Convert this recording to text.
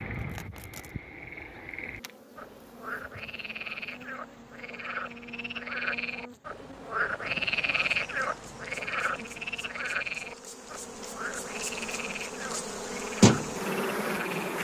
(no speech)